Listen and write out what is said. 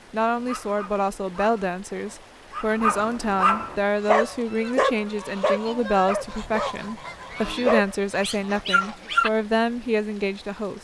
not only sword but also bell dancers, for in his own town there are those who ring the changes and jingle the bells to perfection. Of shoe dancers I say nothing, for of them he has engaged a host.